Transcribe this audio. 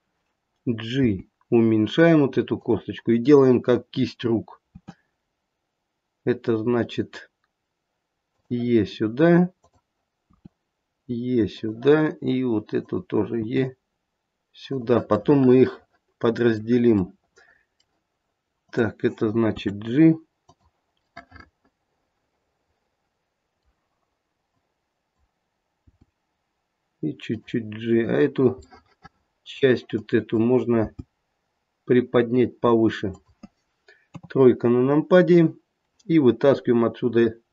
G. Уменьшаем вот эту косточку и делаем как кисть рук. Это значит Е сюда, Е сюда и вот эту тоже Е сюда. Потом мы их подразделим. Так, это значит G. И чуть-чуть G. А эту часть вот эту можно приподнять повыше. Тройка на нампаде. И вытаскиваем отсюда